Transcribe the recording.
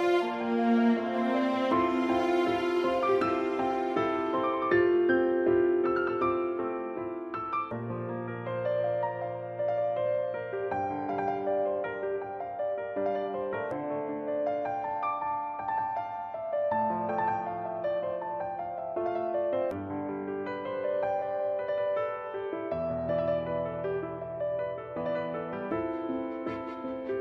(no speech)